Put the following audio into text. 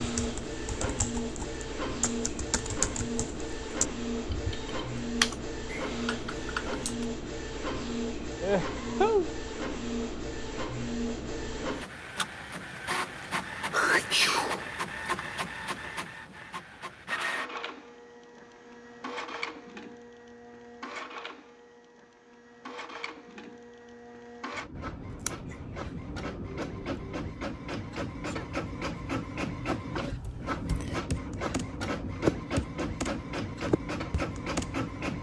(no speech)